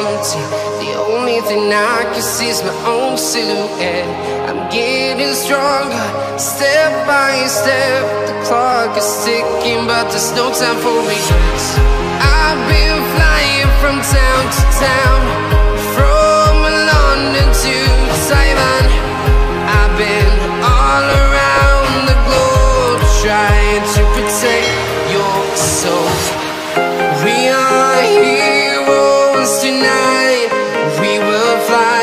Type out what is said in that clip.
The only thing I can see is my own silhouette. I'm getting stronger, step by step. The clock is ticking, but there's no time for regrets. I've been flying from town to town, from London to Taiwan. I've been all around the globe, trying to protect your soul. We are heroes tonight. We will fly.